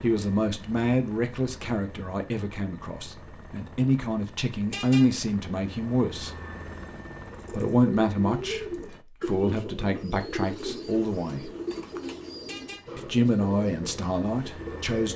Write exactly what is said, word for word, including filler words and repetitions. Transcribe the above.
He was the most mad, reckless character I ever came across, and any kind of checking only seemed to make him worse. But it won't matter much, for we'll have to take back tracks all the way. Jim and I and Starlight chose